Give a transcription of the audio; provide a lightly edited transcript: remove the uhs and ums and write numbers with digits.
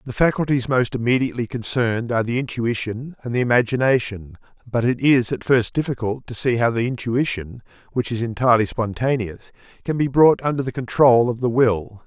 The faculties most immediately concerned are the intuition and the imagination, but it is at first difficult to see how the intuition, which is entirely spontaneous, can be brought under the control of the will.